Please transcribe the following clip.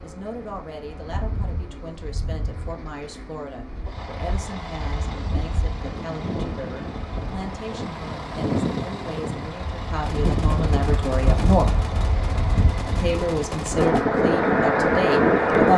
As noted already, the latter part of each winter is spent at Fort Myers, Florida, where Edison has, on the banks of the Calhoun River, a plantation home that is in many ways a miniature copy of the home and laboratory up north. The table was considered complete and up to date.